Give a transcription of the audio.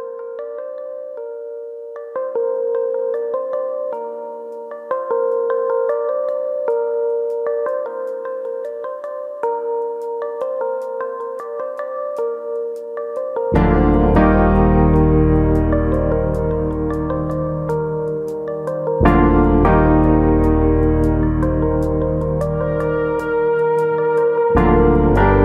(no speech)